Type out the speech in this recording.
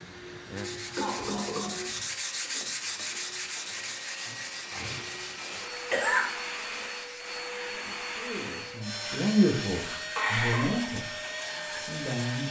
Yeah. It sounds wonderful and romantic. And then